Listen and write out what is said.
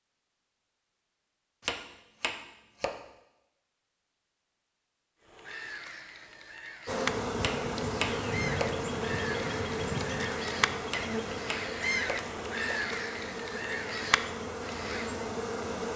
(no speech)